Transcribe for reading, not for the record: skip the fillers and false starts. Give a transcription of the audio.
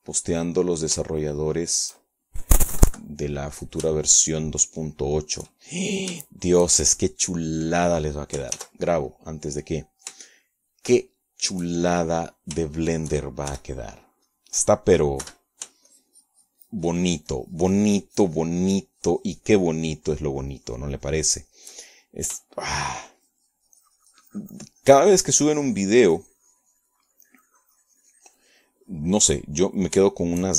posteando los desarrolladores de la futura versión 2.8. Dioses, qué chulada les va a quedar. Grabo antes de que. Qué chulada de Blender va a quedar. Está pero bonito, bonito, bonito. Y qué bonito es lo bonito, ¿no le parece? Cada vez que suben un video, no sé, yo me quedo con unas